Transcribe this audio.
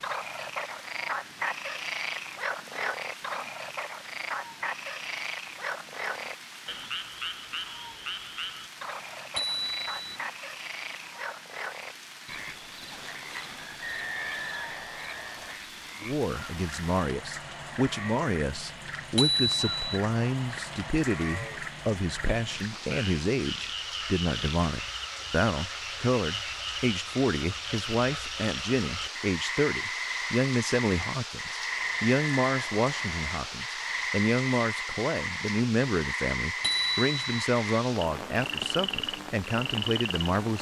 War against Marius, which Marius, with the sublime stupidity of his passion and his age, did not divine. Thou, Colored, aged 40, his wife, Aunt Jenny, aged 30, young Miss Emily Hawkins, young Morris Washington Hawkins, and young Morris Clay, the new member of the family, ranged themselves on a log after supper and contemplated the marvelous